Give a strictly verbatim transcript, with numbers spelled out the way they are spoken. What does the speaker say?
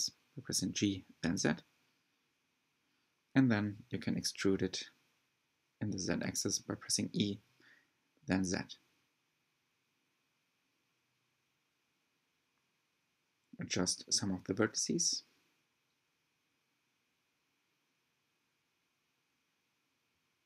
represent G, then Z. And then you can extrude it in the Z-axis by pressing E, then Z. Adjust some of the vertices.